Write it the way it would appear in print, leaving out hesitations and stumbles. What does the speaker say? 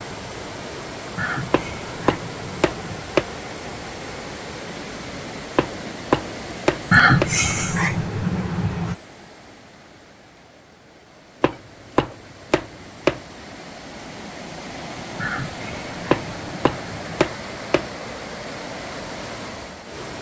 (no speech)